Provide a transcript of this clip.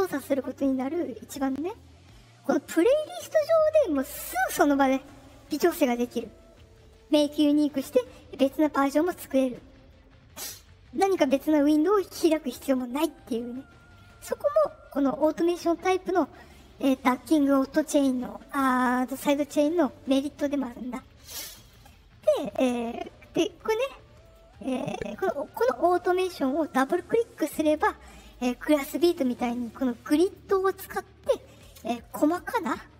操作することになる一番のね、このプレイリスト上でもうすぐその場で微調整ができる。メイクユニークして別なバージョンも作れる。何か別なウィンドウを開く必要もないっていうね。そこもこのオートメーションタイプの、ダッキングオートチェーンのサイドチェーンのメリットでもあるんだ。で、これね、このオートメーションをダブルクリックすれば、クラスビートみたいにこのグリッドを使って、細かな